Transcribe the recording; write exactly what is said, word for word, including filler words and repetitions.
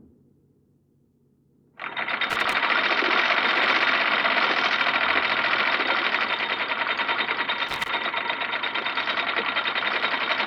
(no speech)